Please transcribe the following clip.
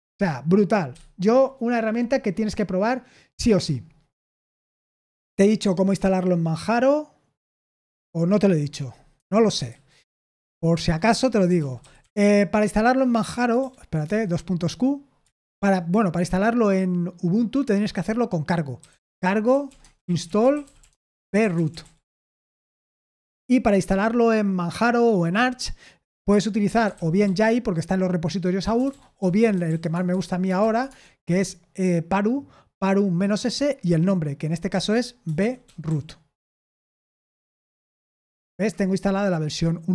O sea, brutal. Una herramienta que tienes que probar sí o sí. Te he dicho cómo instalarlo en Manjaro o no te lo he dicho. No lo sé. Por si acaso te lo digo. Para instalarlo en Manjaro, espérate, 2.q. Para instalarlo en Ubuntu tienes que hacerlo con cargo. Cargo, install, proot. Y para instalarlo en Manjaro o en Arch, puedes utilizar o bien Jai, porque está en los repositorios AUR, o bien el que más me gusta a mí ahora, que es paru -s y el nombre, que en este caso es broot. ¿Ves? Tengo instalada la versión